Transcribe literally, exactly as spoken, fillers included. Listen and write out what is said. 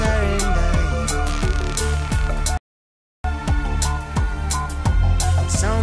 (no speech)